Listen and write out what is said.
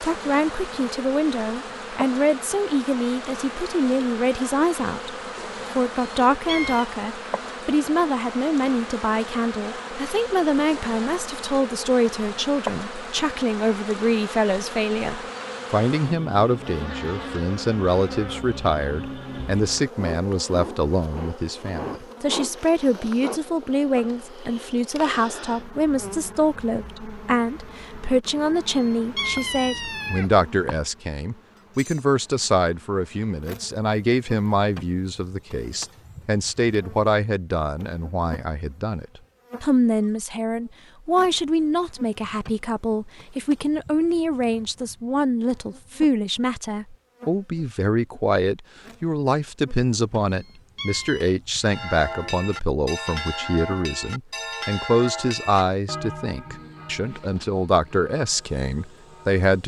Jack ran quickly to the window and read so eagerly that he pretty nearly read his eyes out, for it got darker and darker, but his mother had no money to buy a candle. I think Mother Magpie must have told the story to her children, chuckling over the greedy fellow's failure. Finding him out of danger, friends and relatives retired, and the sick man was left alone with his family. So she spread her beautiful blue wings and flew to the housetop where Mr. Stork lived, and, perching on the chimney, she said, When Dr. S. came, we conversed aside for a few minutes, and I gave him my views of the case, and stated what I had done and why I had done it. Come then, Miss Heron, why should we not make a happy couple, if we can only arrange this one little foolish matter? Oh, be very quiet. Your life depends upon it. Mr. H. sank back upon the pillow from which he had arisen, and closed his eyes to think. Until Dr. S. came, they had to